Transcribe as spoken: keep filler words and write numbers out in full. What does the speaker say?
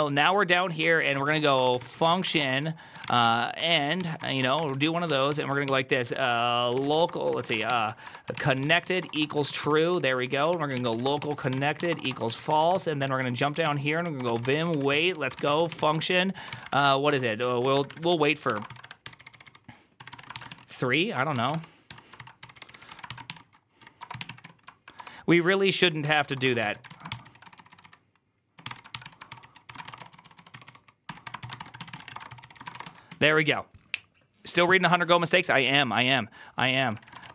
Now we're down here, and we're going to go function, uh, and, you know, we'll do one of those, and we're going to go like this. Uh, local, let's see, uh, connected equals true. There we go. We're going to go local connected equals false, and then we're going to jump down here, and we're going to go vim wait. Let's go function. Uh, what is it? Uh, we'll, we'll wait for three. I don't know. We really shouldn't have to do that. There we go. Still reading one hundred Go mistakes? I am, I am, I am.